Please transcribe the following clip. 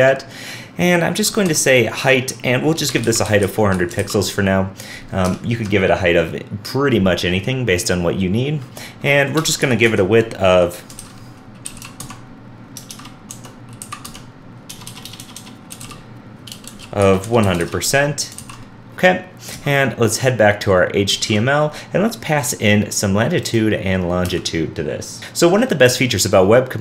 that. And I'm just going to say height, and we'll just give this a height of 400 pixels for now. You could give it a height of pretty much anything based on what you need. And we're just going to give it a width of 100%. Okay, and let's head back to our HTML and let's pass in some latitude and longitude to this. So one of the best features about web